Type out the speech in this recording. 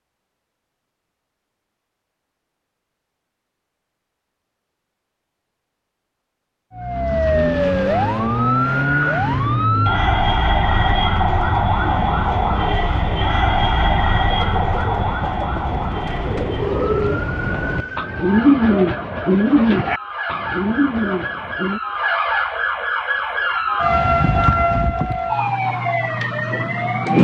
(no speech)